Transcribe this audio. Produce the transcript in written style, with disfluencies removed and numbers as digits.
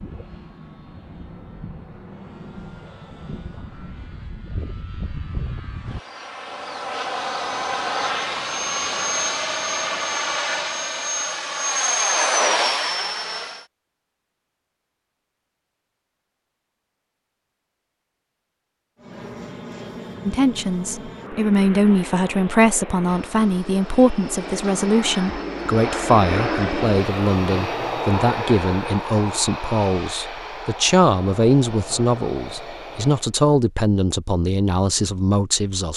Intentions. It remained only for her to impress upon Aunt Fanny the importance of this resolution. Great fire and plague of London than that given in Old St. Paul's. The charm of Ainsworth's novels is not at all dependent upon the analysis of motives or